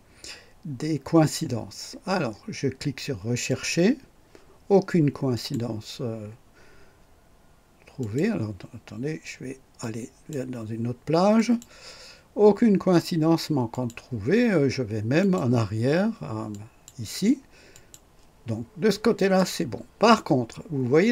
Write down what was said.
Des coïncidences. Alors, je clique sur rechercher. Aucune coïncidence trouvée. Alors, attendez, je vais aller dans une autre plage. Aucune coïncidence manquante trouvée. Je vais même en arrière, ici. Donc, de ce côté-là, c'est bon. Par contre, vous voyez